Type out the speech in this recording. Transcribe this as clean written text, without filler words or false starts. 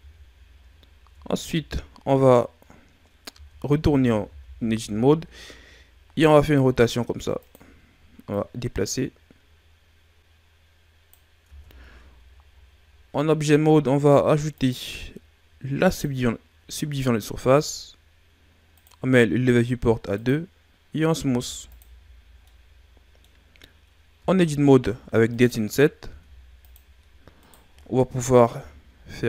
Ensuite, on va retourner en Engine Mode et on va faire une rotation comme ça. On va déplacer. En Objet Mode, on va ajouter la subdivision de surface. On met le Level Viewport à 2 et on smooth. En Engine Mode avec Date Inset, on va pouvoir faire